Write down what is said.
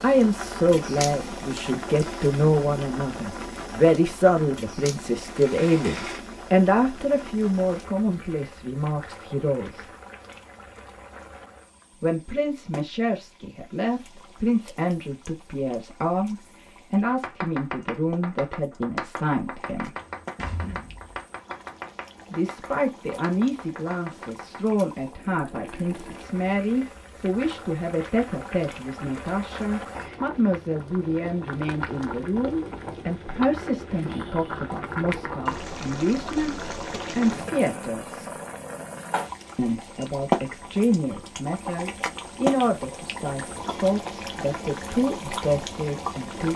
I am so glad we should get to know one another. Very sorry the prince is still ailing. And after a few more commonplace remarks, he rose. When Prince Meshchersky had left, Prince Andrew took Pierre's arm and asked him into the room that had been assigned him. Despite the uneasy glances thrown at her by Princess Mary, who wished to have a tête-à-tête with Natasha, Mademoiselle Bourienne remained in the room and persistently talked about Moscow amusements and theatres, and about extraneous matters in order to strike thoughts that were too exhaustive and too